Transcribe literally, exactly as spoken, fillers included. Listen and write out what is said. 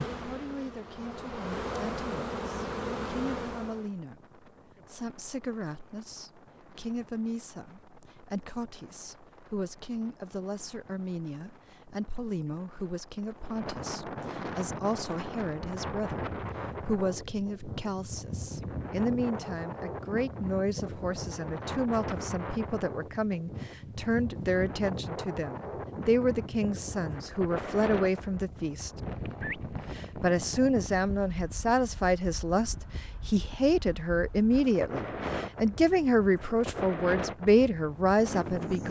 Accordingly, there came to him Antiochus, king of Palmyra, Sampsigeratnus, king of Emesa, and Cotys, who was king of the Lesser Armenia, and Polemo, who was king of Pontus, as also Herod his brother, who was king of Chalcis. In the meantime, a great noise of horses and a tumult of some people that were coming turned their attention to them. They were the king's sons, who were fled away from the feast. But as soon as Amnon had satisfied his lust, he hated her immediately, and giving her reproachful words, bade her rise up and be gone.